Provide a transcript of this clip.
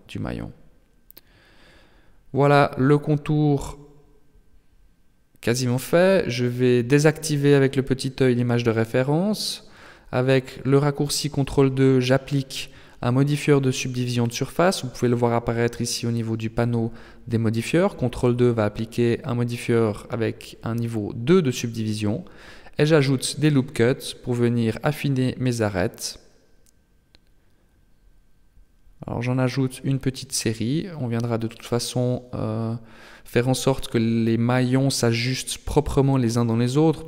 du maillon. Voilà le contour quasiment fait. Je vais désactiver avec le petit œil l'image de référence. Avec le raccourci CTRL-2, j'applique un modifieur de subdivision de surface. Vous pouvez le voir apparaître ici au niveau du panneau des modifieurs. CTRL-2 va appliquer un modifieur avec un niveau 2 de subdivision. Et j'ajoute des loop cuts pour venir affiner mes arêtes. Alors j'en ajoute une petite série. On viendra de toute façon faire en sorte que les maillons s'ajustent proprement les uns dans les autres.